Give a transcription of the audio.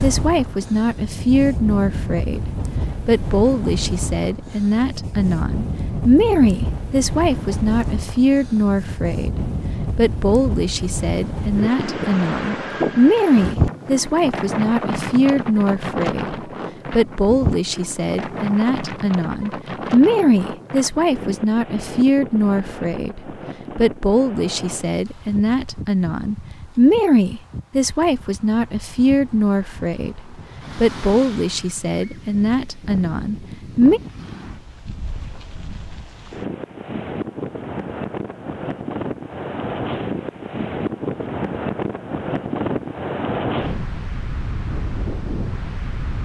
His wife was not afeard nor afraid, but boldly she said, and that anon, Mary! His wife was not afeard nor afraid, but boldly she said, and that anon, Mary! His wife was not afeard nor afraid, but boldly she said, and that anon, Mary! His wife was not afeard nor afraid, but boldly she said, and that anon, Mary! His wife was not afeard nor afraid, but boldly she said, and that anon,